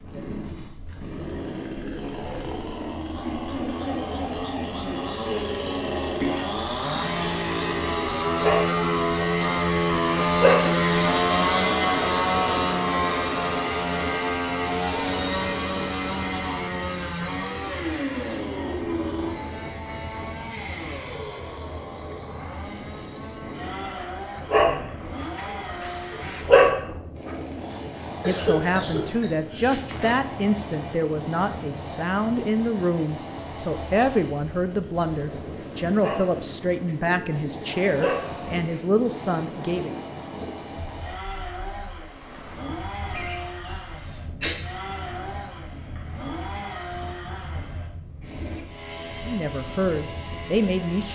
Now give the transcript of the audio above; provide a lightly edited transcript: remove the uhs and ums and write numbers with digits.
It so happened, too, that just that instant there was not a sound in the room, so everyone heard the blunder. General Phillips straightened back in his chair, and his little son gave it. Never heard. They made me